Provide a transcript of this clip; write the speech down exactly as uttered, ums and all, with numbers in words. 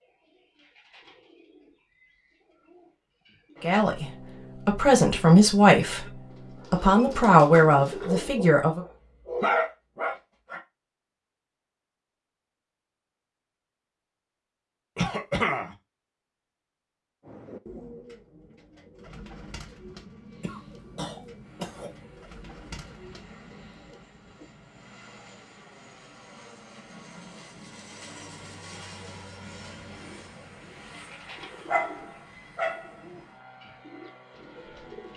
Galley, a present from his wife, upon the prow whereof the figure of a